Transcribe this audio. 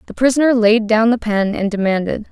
The prisoner laid down the pen and demanded,